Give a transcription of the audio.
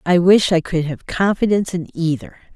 I wish I could have confidence in either.